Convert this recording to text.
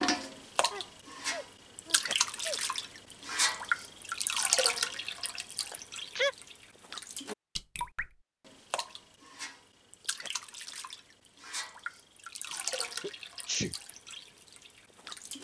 (no speech)